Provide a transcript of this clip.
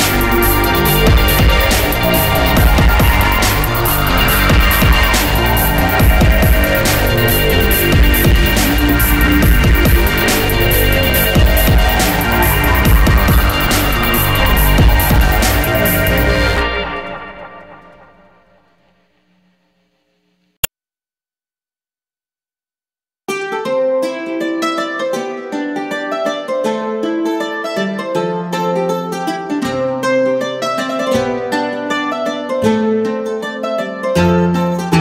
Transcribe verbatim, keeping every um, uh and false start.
(no speech)